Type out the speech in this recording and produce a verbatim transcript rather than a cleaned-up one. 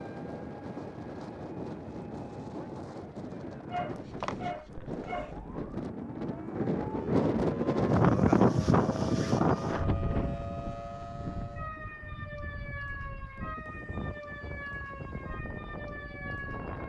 (no speech)